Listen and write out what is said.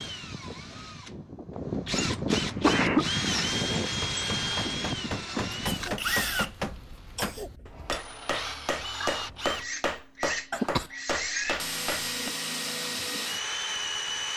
(no speech)